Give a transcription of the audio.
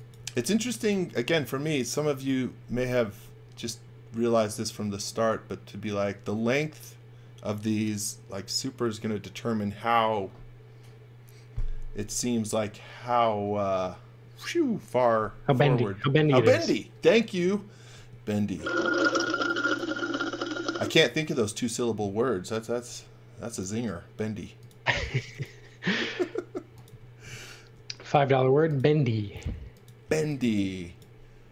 It's interesting, again, for me, some of you may have just realized this from the start, but to be like, the length of these, like, super is going to determine how, it seems like, how far forward. How bendy. Thank you. Bendy. I can't think of those 2-syllable words. That's a zinger. Bendy. $5 word, bendy. Bendy.